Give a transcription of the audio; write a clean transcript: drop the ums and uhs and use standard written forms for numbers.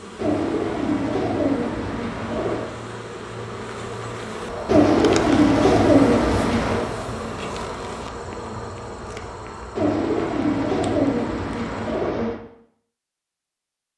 (no speech)